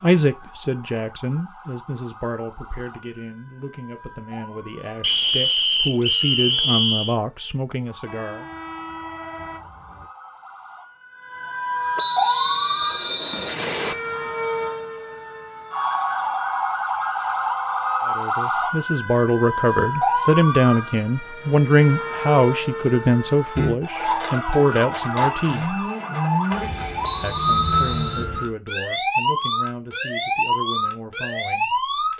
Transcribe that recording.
"Isaac," said Jackson, as Mrs. Bartle prepared to get in, looking up at the man with the ash stick, who was seated on the box, smoking a cigar. Mrs. Bartle recovered, set him down again, wondering how she could have been so foolish, and poured out some more tea. Jackson, hurrying her through a door, and looking round to see that the other women were following.